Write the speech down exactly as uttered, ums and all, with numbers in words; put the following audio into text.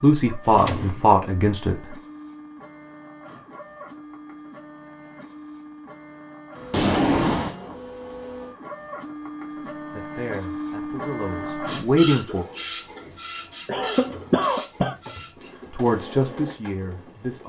Lucy fought and fought against it. The fair at the Willows, waiting for. Towards just this year, this